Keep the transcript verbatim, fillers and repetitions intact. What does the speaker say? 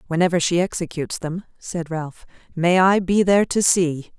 "Whenever she executes them," said Ralph, "may I be there to see."